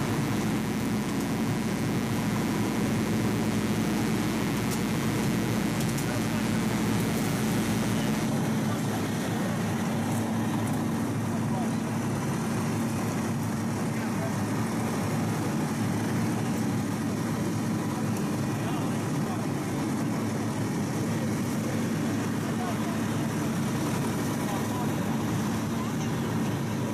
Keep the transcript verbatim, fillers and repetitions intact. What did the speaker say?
(no speech)